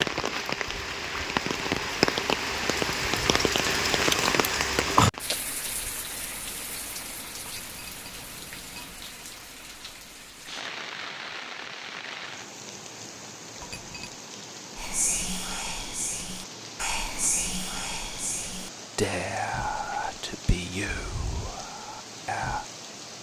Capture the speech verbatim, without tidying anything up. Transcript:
Dare to be you. Yeah.